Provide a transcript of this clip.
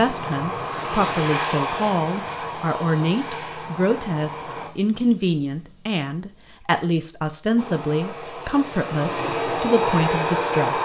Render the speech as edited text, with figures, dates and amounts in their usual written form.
Vestments, properly so called, are ornate, grotesque, inconvenient, and, at least ostensibly, comfortless to the point of distress.